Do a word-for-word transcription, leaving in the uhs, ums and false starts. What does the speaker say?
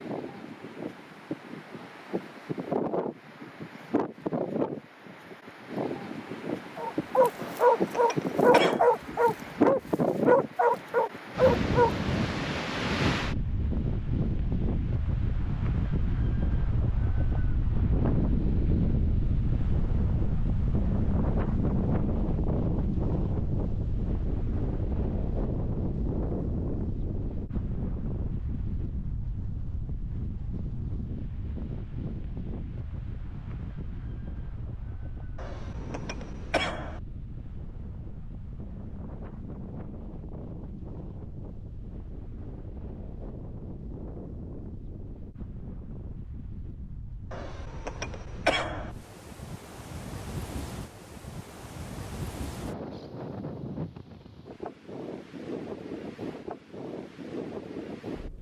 (no speech)